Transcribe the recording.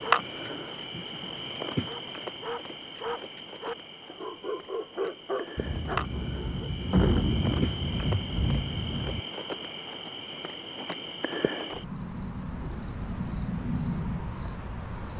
(no speech)